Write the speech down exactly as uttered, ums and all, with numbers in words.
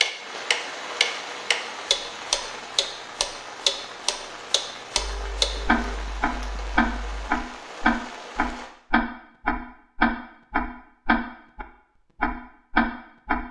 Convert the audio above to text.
(no speech)